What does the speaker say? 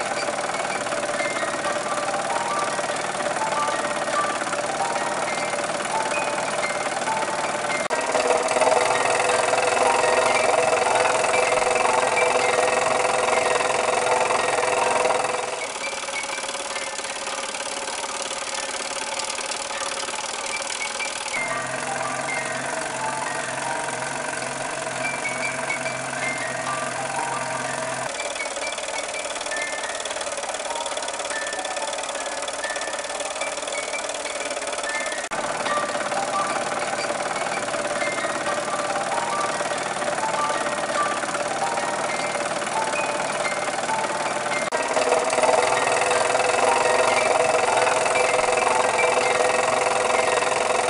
(no speech)